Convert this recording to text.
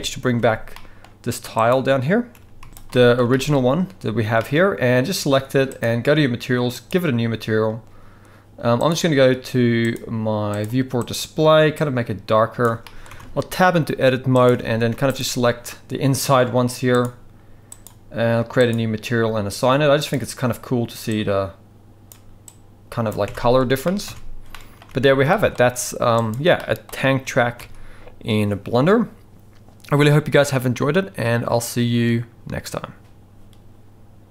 to bring back this tile down here, the original one that we have here, and just select it and go to your materials, give it a new material. I'm just going to go to my viewport display, kind of make it darker. I'll tab into edit mode and then kind of just select the inside ones here. And I'll create a new material and assign it. I just think it's kind of cool to see the kind of like color difference. But there we have it. That's yeah, a tank track in Blender. I really hope you guys have enjoyed it, and I'll see you next time.